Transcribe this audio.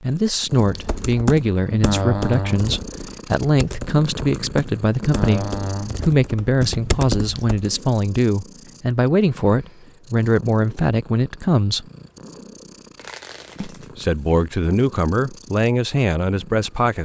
and this snort, being regular in its reproductions, at length comes to be expected by the company, who make embarrassing pauses when it is falling due, and by waiting for it, render it more emphatic when it comes," said Borg to the newcomer, laying his hand on his breast pocket.